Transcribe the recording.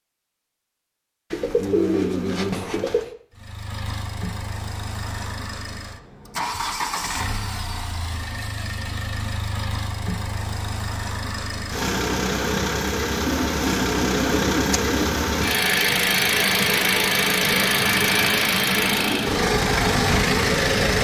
(no speech)